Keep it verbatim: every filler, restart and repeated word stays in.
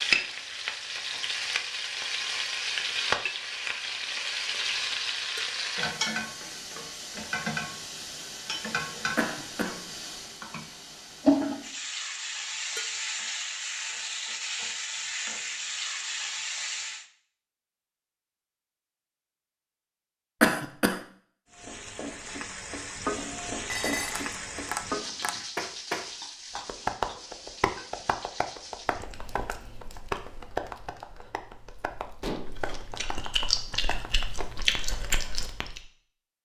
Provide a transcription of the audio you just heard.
(no speech)